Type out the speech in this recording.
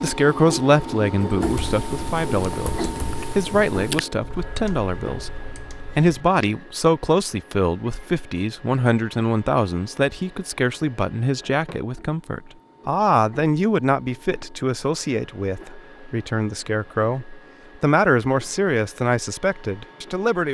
The Scarecrow's left leg and boot were stuffed with $5 bills. His right leg was stuffed with $10 bills. And his body so closely filled with 50s, 100s, and 1000s that he could scarcely button his jacket with comfort. "Ah, then you would not be fit to associate with," returned the Scarecrow. "The matter is more serious than I suspected. To liberty